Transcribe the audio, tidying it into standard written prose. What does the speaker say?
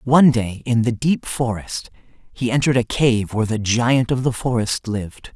One day, in the deep forest, he entered a cave where the giant of the forest lived.